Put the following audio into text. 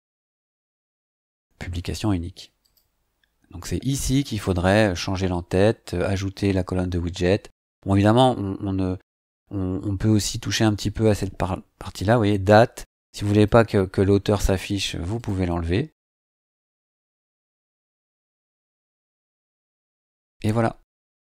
Publication unique. Donc c'est ici qu'il faudrait changer l'entête, ajouter la colonne de widget. Bon, évidemment, on peut aussi toucher un petit peu à cette partie-là. Vous voyez, date. Si vous voulez pas que l'auteur s'affiche, vous pouvez l'enlever. Et voilà.